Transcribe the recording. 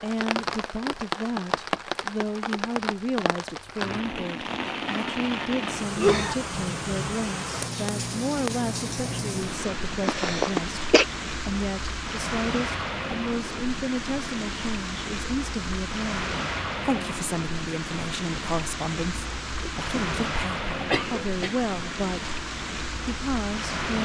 And the thought of that, though he hardly realized its full import, actually did send him on tiptoe for a glance that more or less effectually set the question at rest. And yet, the slightest and most infinitesimal change is instantly apparent. Thank you for sending me the information and the correspondence. A killer of paper. Oh, very well, but... He paused,